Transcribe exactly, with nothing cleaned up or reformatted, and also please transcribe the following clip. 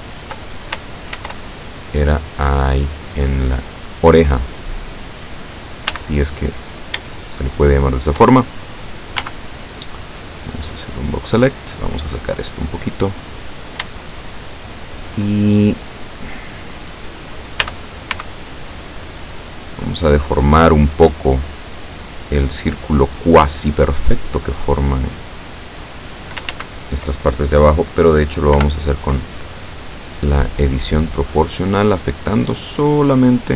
era ahí en la oreja, si es que se le puede llamar de esa forma. Vamos a hacer un box select, vamos a sacar esto un poquito y vamos a deformar un poco el círculo cuasi perfecto que forman estas partes de abajo, pero de hecho lo vamos a hacer con la edición proporcional, afectando solamente